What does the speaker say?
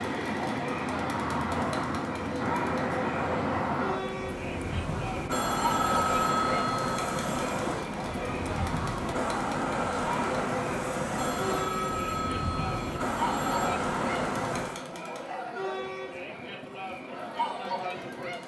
(no speech)